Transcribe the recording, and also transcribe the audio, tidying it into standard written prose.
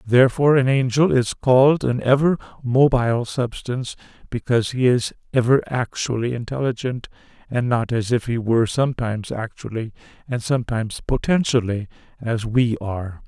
Therefore, an angel is called an ever-mobile substance, because he is ever actually intelligent, and not as if he were sometimes actually and sometimes potentially, as we are.